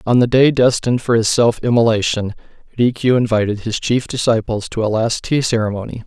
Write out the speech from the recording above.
On the day destined for his self-immolation, Rikyū invited his chief disciples to a last tea ceremony.